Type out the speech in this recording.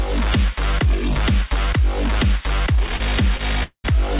(no speech)